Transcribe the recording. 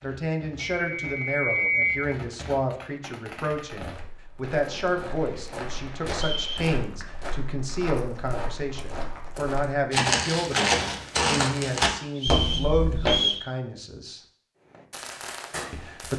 D'Artagnan shuddered to the marrow at hearing this suave creature reproach him with that sharp voice which she took such pains to conceal in conversation, for not having killed the man whom he had seen load her with kindnesses. But